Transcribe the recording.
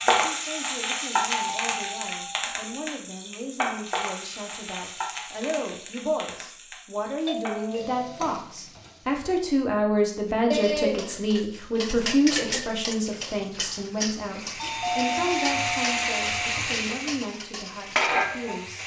Two kids were looking on all the while, and one of them, raising his voice, shouted out, "Hello, you boys! What are you doing with that fox?" After 2 hours the badger took its leave, with profuse expressions of thanks, and went out, and from that time forth it came every night to the hut, for fears